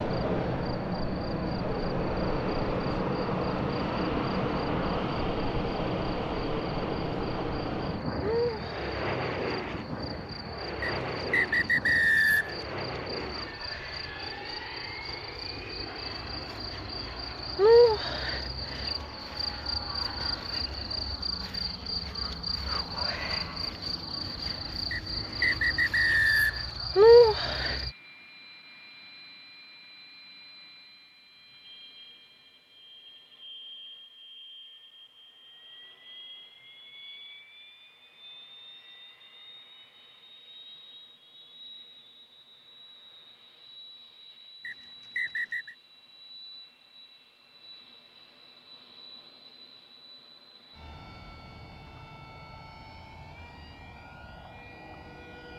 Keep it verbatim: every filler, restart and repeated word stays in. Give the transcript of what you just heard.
(no speech)